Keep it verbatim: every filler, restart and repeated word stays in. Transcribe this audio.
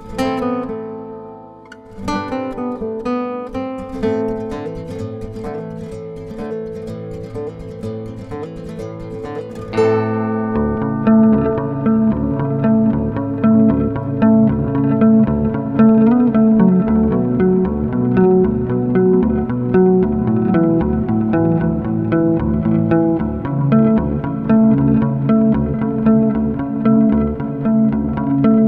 (no speech)